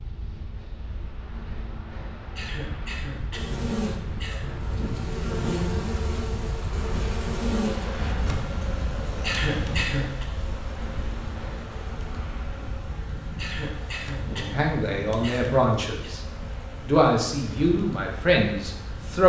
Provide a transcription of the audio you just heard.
Hang they on their branches? Do I see you, my friends, throw